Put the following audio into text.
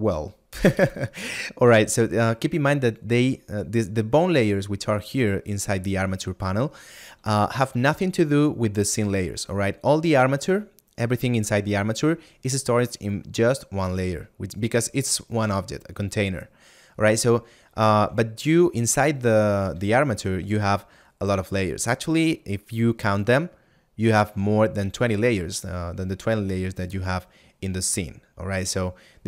well. All right, so keep in mind that the bone layers, which are here inside the armature panel, have nothing to do with the scene layers. All right, all the armature, everything inside the armature is stored in just one layer, because it's one object, a container. All right, so but inside the armature, you have a lot of layers. Actually, if you count them, you have more than 20 layers than the 20 layers that you have in the scene. All right, so